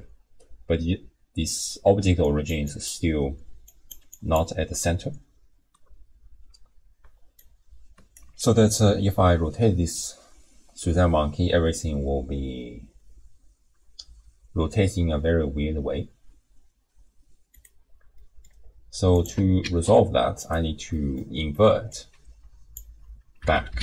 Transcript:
but this object origin is still not at the center. So that if I rotate this 3D monkey, everything will be rotating in a very weird way. So to resolve that, I need to invert back